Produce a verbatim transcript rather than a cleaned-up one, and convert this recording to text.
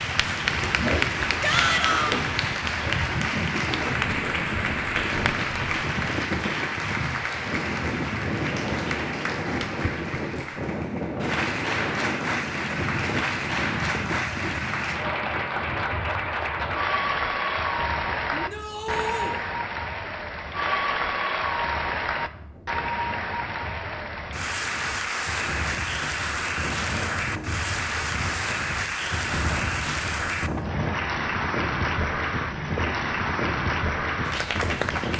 (no speech)